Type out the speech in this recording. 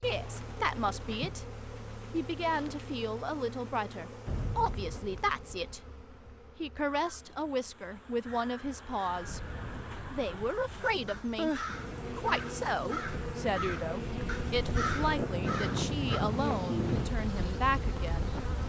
Yes, that must be it. He began to feel a little brighter. Obviously, that's it. He caressed a whisker with one of his paws. They were afraid of me. Quite so, said Udo. It was likely that she alone could turn him back again.